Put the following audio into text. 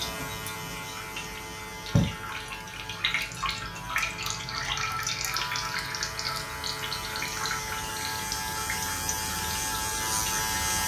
(no speech)